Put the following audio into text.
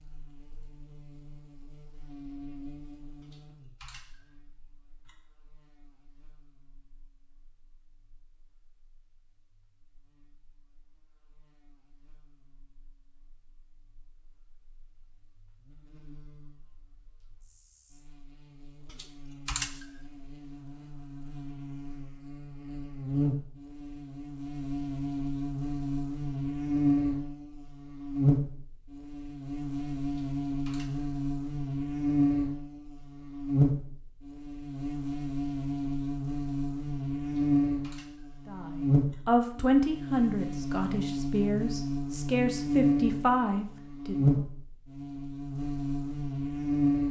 Of 20 Scottish spears, scarce 55 did